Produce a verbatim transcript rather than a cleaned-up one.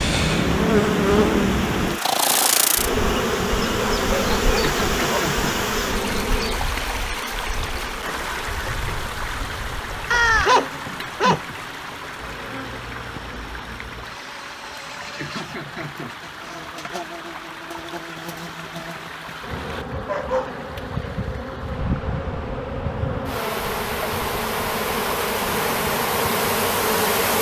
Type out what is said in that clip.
(no speech)